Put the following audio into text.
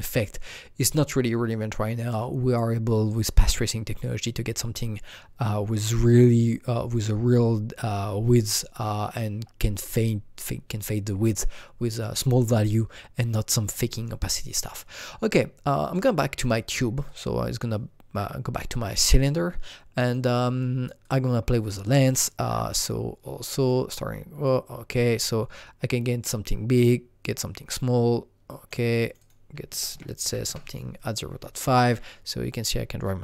effect is not really relevant right now. We are able with path tracing technology to get something with a real width and can fade the width with a small value and not some faking opacity stuff. Okay, I'm going back to my tube, so it's gonna go back to my cylinder, and I'm gonna play with the lens. So also starting, okay, so I can get something big, get something small, okay, let's say something at 0.5, so you can see I can draw